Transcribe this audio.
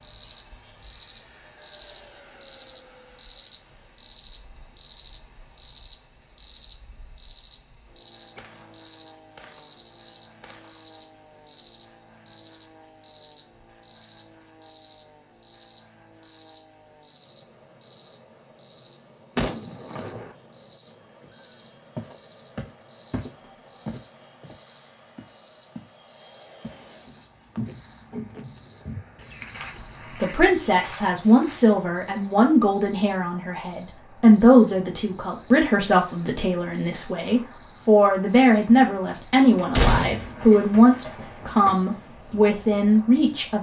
The princess has 1 silver and 1 golden hair on her head, and those are the 2 colors. Rid herself of the tailor in this way, for the bear had never left anyone alive who had once come within reach of